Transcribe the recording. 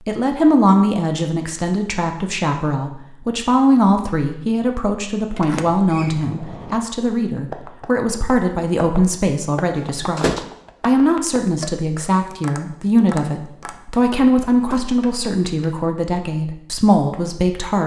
It led him along the edge of an extended tract of chaparral, which, following all three, he had approached to the point well known to him, as to the reader, where it was parted by the open space already described. I am not certain as to the exact year, the unit of it, though I can with unquestionable certainty record the decade. Smold was baked hard